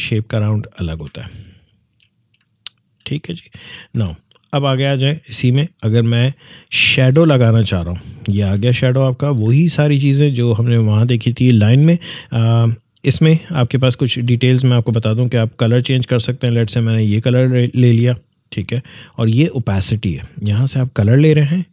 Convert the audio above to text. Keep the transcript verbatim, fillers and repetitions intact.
Shape का round अलग होता है। ठीक है जी। नाउ अब आगे आ जाए इसी में, अगर मैं शेडो लगाना चाह रहा हूँ, ये आ गया शेडो आपका, वही सारी चीज़ें जो हमने वहाँ देखी थी लाइन में। आ, इसमें आपके पास कुछ डिटेल्स मैं आपको बता दूं कि आप कलर चेंज कर सकते हैं। लेट से मैंने ये कलर ले लिया, ठीक है, और ये ओपेसिटी है, यहाँ से आप कलर ले रहे हैं,